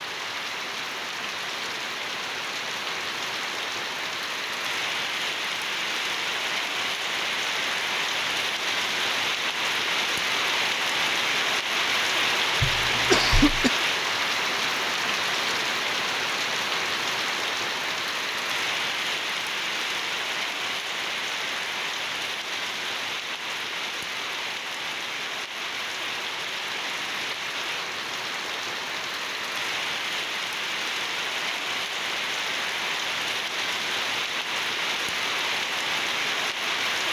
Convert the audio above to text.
(no speech)